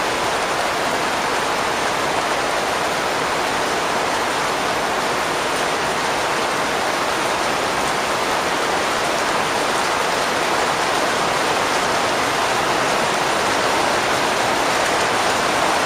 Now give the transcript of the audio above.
(no speech)